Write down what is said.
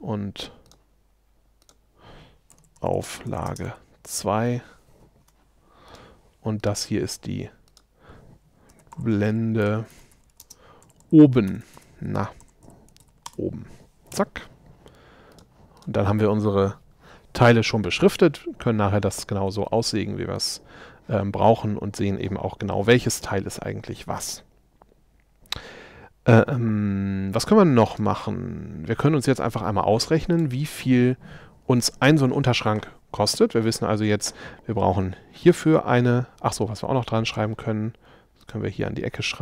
und Auflage 2. Und das hier ist die Blende oben. Na, oben. Zack. Und dann haben wir unsere Teile schon beschriftet, können nachher das genauso aussägen, wie wir es brauchen und sehen eben auch genau, welches Teil ist eigentlich was. Was können wir noch machen? Wir können uns jetzt einfach einmal ausrechnen, wie viel uns ein so ein Unterschrank kostet. Wir wissen also jetzt, wir brauchen hierfür eine, ach so, was wir auch noch dran schreiben können, das können wir hier an die Ecke schreiben.